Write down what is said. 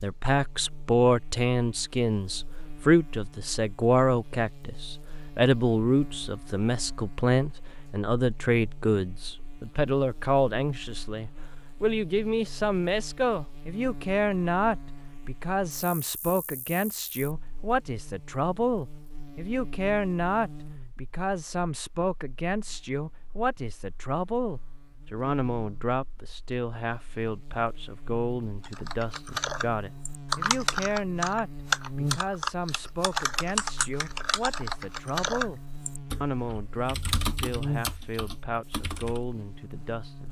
Their packs bore tanned skins, fruit of the saguaro cactus, edible roots of the mescal plant, and other trade goods. The peddler called anxiously, "Will you give me some mescal?" "If you care not, because some spoke against you, what is the trouble? If you care not, because some spoke against you, what is the trouble?" Geronimo dropped the still half-filled pouch of gold into the dust and forgot it. "If you care not, because some spoke against you, what is the trouble?" Geronimo dropped the still half-filled pouch of gold into the dust and